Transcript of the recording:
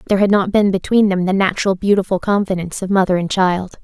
There had not been between them the natural, beautiful confidence of mother and child.